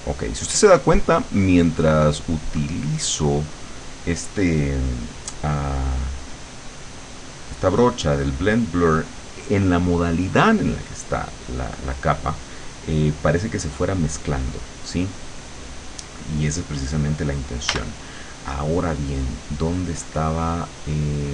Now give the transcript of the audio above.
Ok, si usted se da cuenta, mientras utilizo esta brocha del Blend Blur en la modalidad en la que está la capa, parece que se fuera mezclando, ¿sí? Y esa es precisamente la intención. Ahora bien, ¿dónde estaba